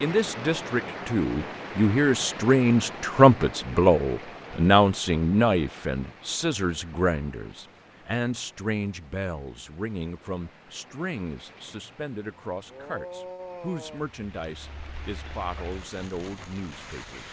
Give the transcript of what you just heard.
In this District 2, you hear strange trumpets blow, announcing knife and scissors grinders, and strange bells ringing from strings suspended across carts, whose merchandise is bottles and old newspapers.